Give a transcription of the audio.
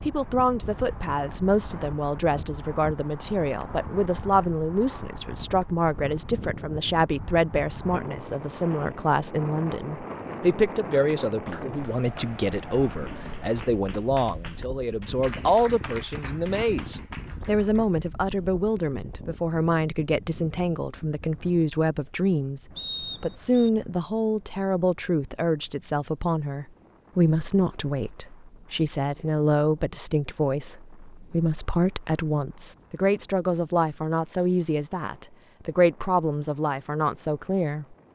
People thronged the footpaths, most of them well-dressed as regarded the material, but with a slovenly looseness which struck Margaret as different from the shabby, threadbare smartness of a similar class in London. They picked up various other people who wanted to get it over as they went along, until they had absorbed all the persons in the maze. There was a moment of utter bewilderment before her mind could get disentangled from the confused web of dreams. But soon the whole terrible truth urged itself upon her. "We must not wait," she said in a low but distinct voice. "We must part at once. The great struggles of life are not so easy as that. The great problems of life are not so clear.